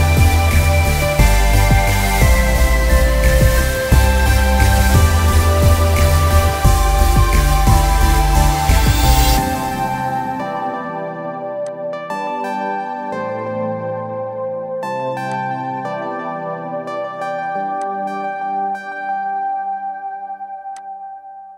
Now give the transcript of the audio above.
(no speech)